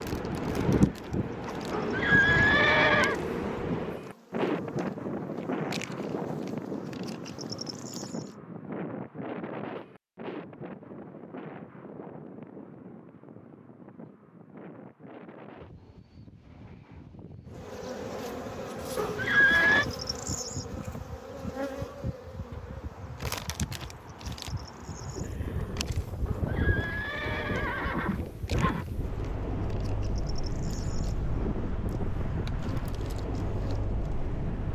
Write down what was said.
(no speech)